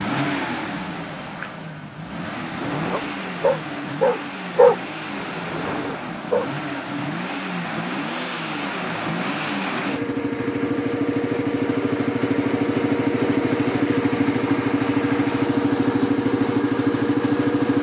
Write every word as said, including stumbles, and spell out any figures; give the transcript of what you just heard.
(no speech)